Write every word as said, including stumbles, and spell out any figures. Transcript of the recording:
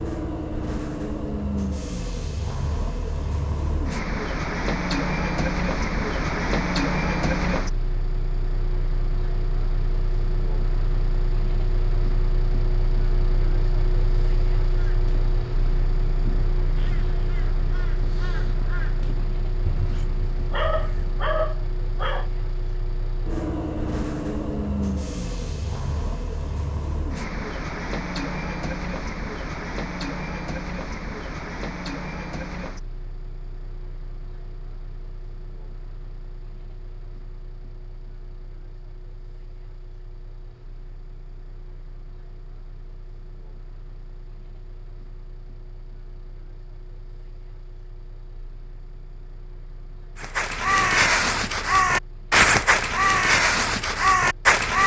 (no speech)